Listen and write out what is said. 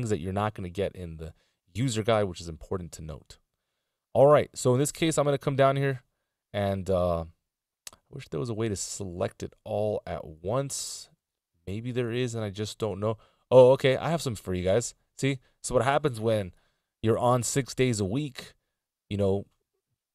that you're not going to get in the user guide, which is important to note. All right, so in this case, I'm going to come down here, and I wish there was a way to select it all at once. Maybe there is, and I just don't know. Oh, okay, I have some for you guys. See, so what happens when you're on 6 days a week, you know,